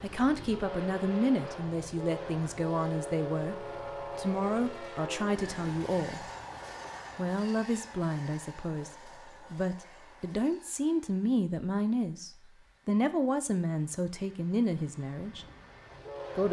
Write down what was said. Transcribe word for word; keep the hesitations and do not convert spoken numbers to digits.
I can't keep up another minute unless you let things go on as they were. Tomorrow, I'll try to tell you all. Well, love is blind, I suppose. But it don't seem to me that mine is. There never was a man so taken in at his marriage.